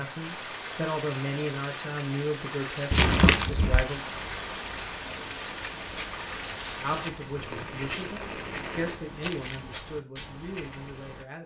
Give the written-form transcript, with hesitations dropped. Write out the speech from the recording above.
assassin that although many in our town knew of the grotesque and monstrous rival object of which was worshiping, scarcely anyone understood what really underlay her attitude.